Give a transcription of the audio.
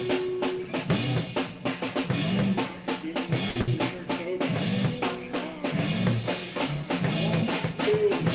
(no speech)